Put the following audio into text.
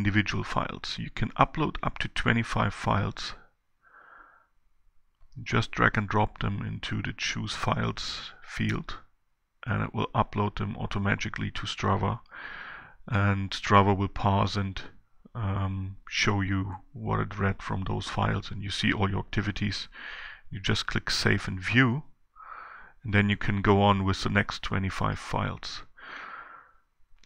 individual files. You can upload up to 25 files. Just drag and drop them into the Choose Files field, and it will upload them automatically to Strava, and Strava will pause and show you what it read from those files, and you see all your activities. You just click Save and View, and then you can go on with the next 25 files.